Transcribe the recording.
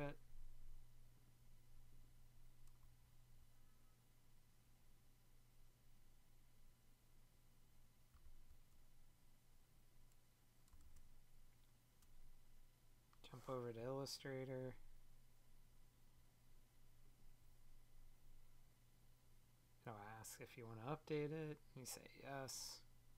Jump over to Illustrator. It'll ask if you want to update it. You say yes.